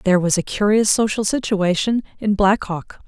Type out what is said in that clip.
There was a curious social situation in Black Hawk.